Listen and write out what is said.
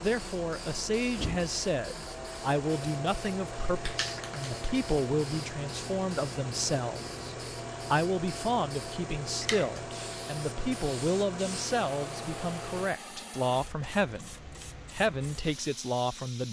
Therefore, a sage has said, I will do nothing of purpose, and the people will be transformed of themselves. I will be fond of keeping still, and the people will of themselves become correct. Law from heaven. Heaven takes its law from the